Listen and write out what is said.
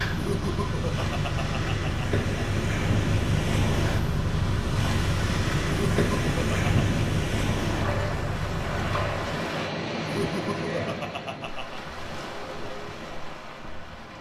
(no speech)